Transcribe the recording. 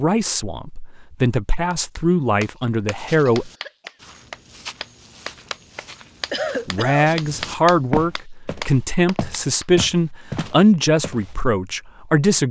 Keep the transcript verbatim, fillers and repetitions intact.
rice swamp than to pass through life under the harrow. Rags, hard work, contempt, suspicion, unjust reproach are disagreed.